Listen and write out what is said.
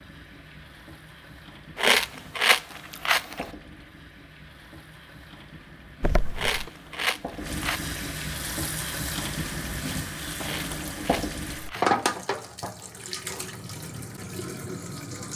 (no speech)